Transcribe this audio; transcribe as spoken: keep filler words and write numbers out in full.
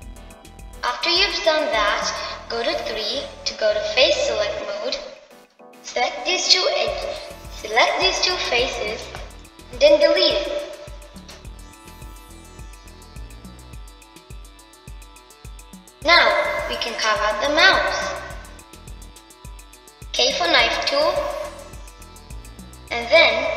After you've done that, go to three to go to face select mode. Select these two edges, select these two faces, and then delete it. Now, we can carve out the mouse. K for knife tool, and then